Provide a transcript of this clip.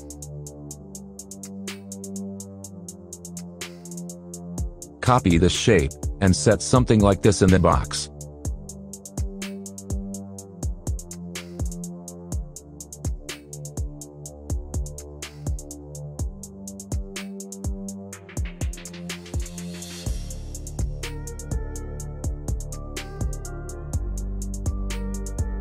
Copy this shape, and set something like this in the box.